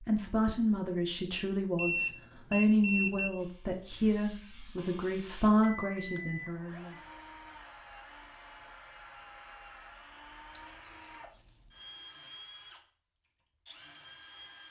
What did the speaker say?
And Spartan mother as she truly was, I only knew well that here was a grief far greater than her own loss.